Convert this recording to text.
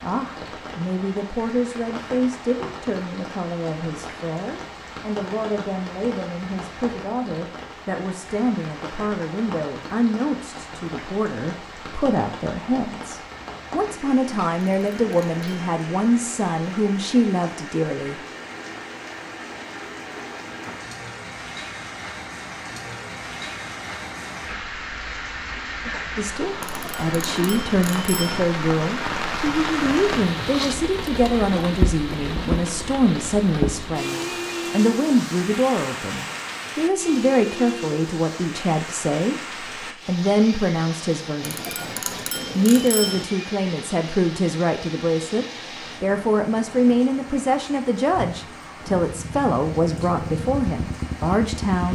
Maybe the porter's red face didn't turn the color of his fare, and the Lord of Dunlaven and his pretty daughter that were standing at the parlor window, unknownst to the porter, put out their heads. Once upon a time there lived a woman who had one son whom she loved dearly. Sister, added she, turning to the third girl, you wouldn't believe me. They were sitting together on a winter's evening when a storm suddenly sprang up, and the wind blew the door open. He listened very carefully to what each had to say, and then pronounced his verdict. Neither of the two claimants had proved his right to the bracelet, therefore it must remain in the possession of the judge till its fellow was brought before him. Large town,